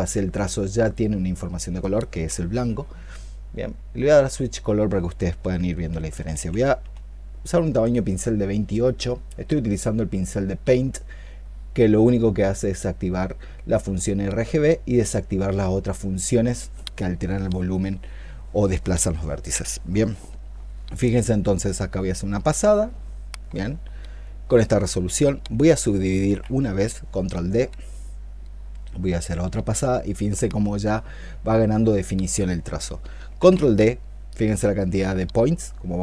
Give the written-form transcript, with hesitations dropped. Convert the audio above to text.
el trazo ya tiene una información de color que es el blanco. Bien, le voy a dar switch color para que ustedes puedan ir viendo la diferencia. Voy a usar un tamaño pincel de 28. Estoy utilizando el pincel de Paint, que lo único que hace es activar la función RGB y desactivar las otras funciones que alteran el volumen o desplazan los vértices. Bien, fíjense entonces, acá voy a hacer una pasada. Bien, con esta resolución voy a subdividir una vez, control D, voy a hacer otra pasada y fíjense cómo ya va ganando definición el trazo. Control D, fíjense la cantidad de points, como